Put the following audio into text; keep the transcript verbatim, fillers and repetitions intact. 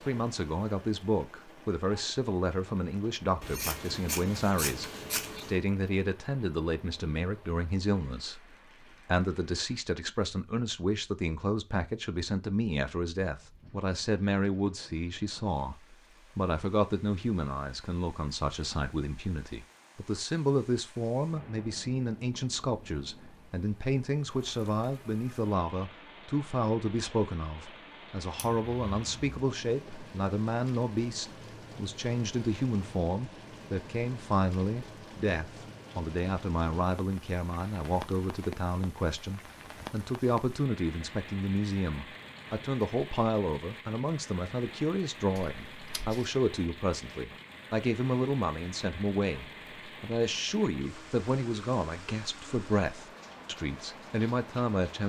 Three months ago I got this book, with a very civil letter from an English doctor practicing at Buenos Aires, stating that he had attended the late Mister Merrick during his illness, and that the deceased had expressed an earnest wish that the enclosed packet should be sent to me after his death. What I said Mary would see, she saw, but I forgot that no human eyes can look on such a sight with impunity. But the symbol of this form may be seen in ancient sculptures, and in paintings which survived beneath the lava, too foul to be spoken of, as a horrible and unspeakable shape, neither man nor beast, was changed into human form. There came finally death. On the day after my arrival in Kerman, I walked over to the town in question and took the opportunity of inspecting the museum. I turned the whole pile over, and amongst them I found a curious drawing. I will show it to you presently. I gave him a little money and sent him away, and I assure you that when he was gone I gasped for breath. Streets, and in my time I have chanced